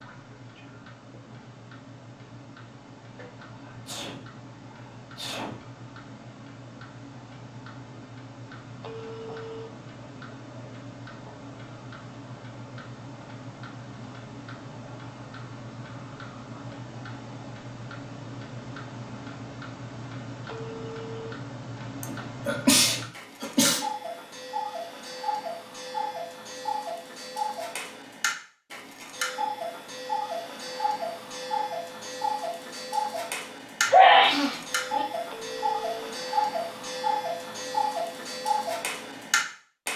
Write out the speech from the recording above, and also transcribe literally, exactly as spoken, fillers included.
(no speech)